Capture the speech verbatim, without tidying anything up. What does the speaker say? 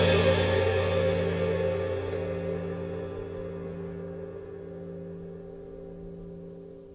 (no speech)